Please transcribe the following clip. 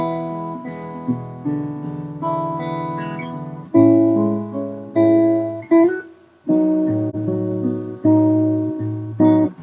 (no speech)